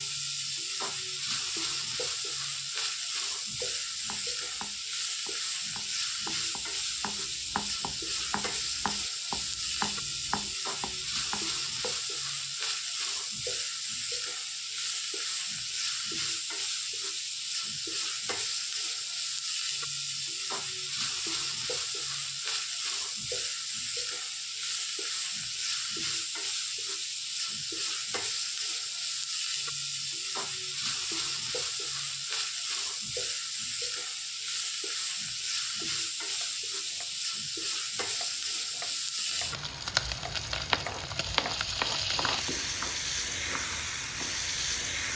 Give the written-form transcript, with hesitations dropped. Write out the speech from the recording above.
(no speech)